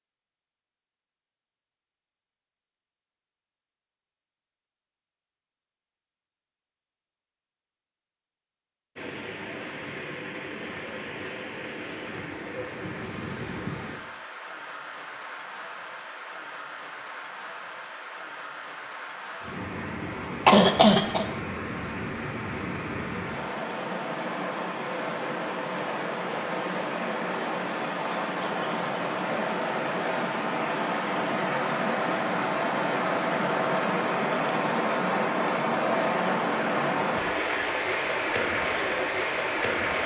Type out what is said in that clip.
(no speech)